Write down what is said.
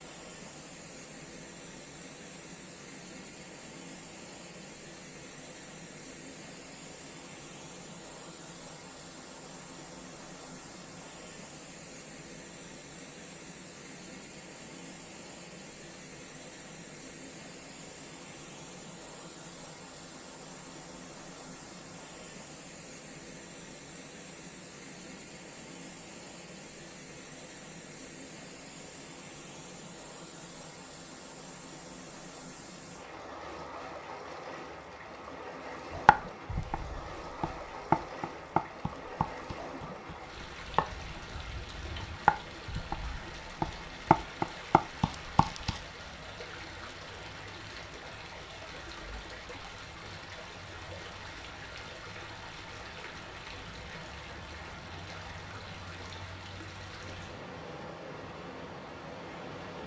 (no speech)